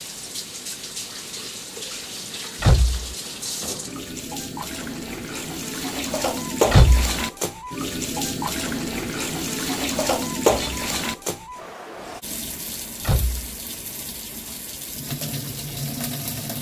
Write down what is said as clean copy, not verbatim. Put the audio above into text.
(no speech)